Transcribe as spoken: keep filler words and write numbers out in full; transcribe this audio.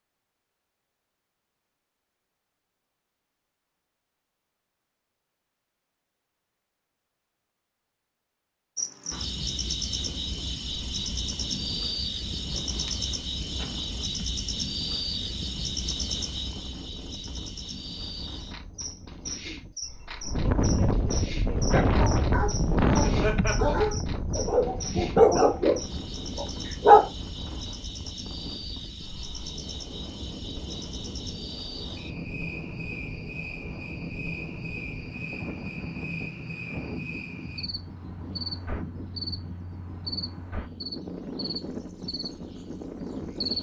(no speech)